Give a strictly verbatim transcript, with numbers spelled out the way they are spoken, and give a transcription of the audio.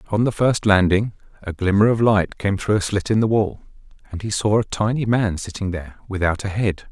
On the first landing, a glimmer of light came through a slit in the wall, and he saw a tiny man sitting there without a head.